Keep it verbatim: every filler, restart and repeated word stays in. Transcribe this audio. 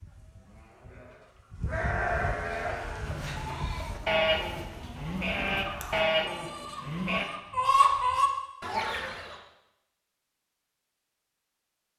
(no speech)